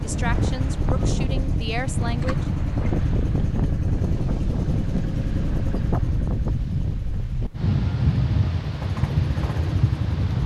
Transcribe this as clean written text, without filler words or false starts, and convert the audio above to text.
Distractions, rook shooting, the Erse language.